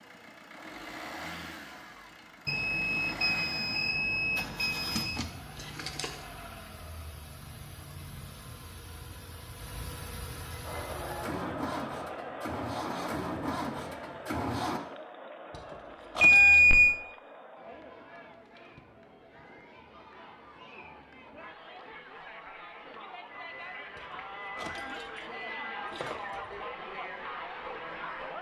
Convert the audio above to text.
(no speech)